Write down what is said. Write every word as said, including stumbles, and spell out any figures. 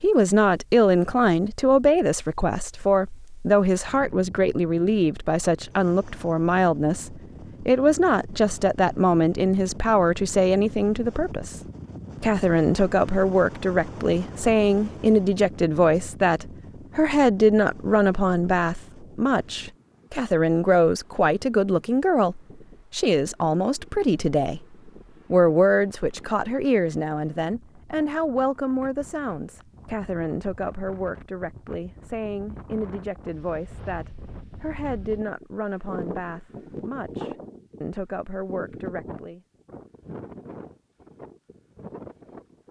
He was not ill-inclined to obey this request, for, though his heart was greatly relieved by such unlooked-for mildness, it was not just at that moment in his power to say anything to the purpose. Catherine took up her work directly, saying in a dejected voice that her head did not run upon Bath much. Catherine grows quite a good-looking girl. She is almost pretty today, were words which caught her ears now and then, and how welcome were the sounds. Catherine took up her work directly, saying in a dejected voice that her head did not run upon Bath much, and took up her work directly.